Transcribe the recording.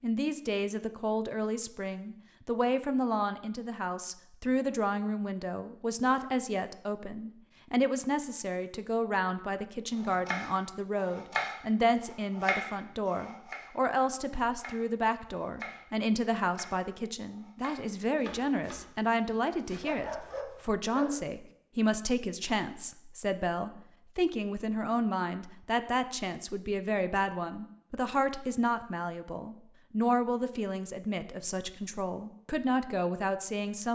In these days of the cold early spring the way from the lawn into the house through the drawing room window was not as yet open, and it was necessary to go round by the kitchen garden on to the road, and thence in by the front door, or else to pass through the back door and into the house by the kitchen. "That is very generous, and I am delighted to hear it. For John's sake he must take his chance," said Bell, thinking within her own mind that that chance would be a very bad one. But the heart is not malleable, nor will the feelings admit of such control. Could not go without saying some